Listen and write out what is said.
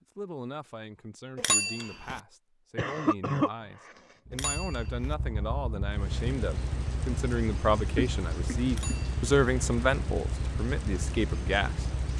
It's little enough I am concerned to redeem the past, save only in your eyes. In my own, I've done nothing at all that I am ashamed of, considering the provocation I received, preserving some vent holes to permit the escape of gas.